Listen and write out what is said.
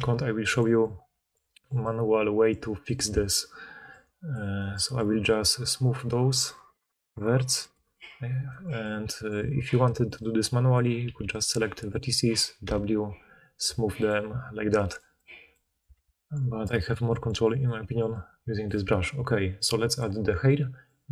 I will show you a manual way to fix this. So I will just smooth those verts, and if you wanted to do this manually, you could just select vertices, W, smooth them like that. But I have more control, in my opinion, using this brush. Okay, so let's add the hair.